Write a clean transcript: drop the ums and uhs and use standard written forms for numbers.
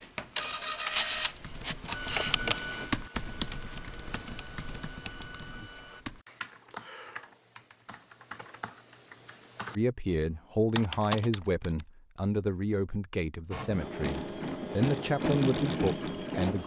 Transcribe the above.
Reappeared, holding high his weapon, under the reopened gate of the cemetery. Then the chaplain with his book and the